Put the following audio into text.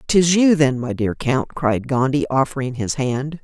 "'Tis you, then, my dear Count," cried Gondy, offering his hand.